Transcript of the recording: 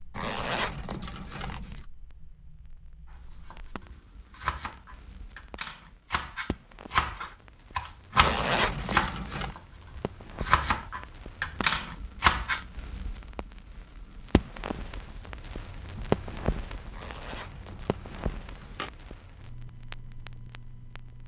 (no speech)